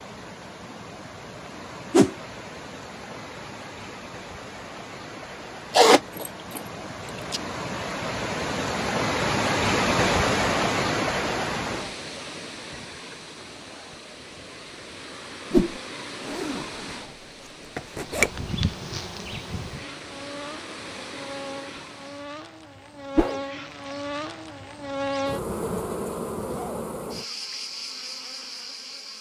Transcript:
(no speech)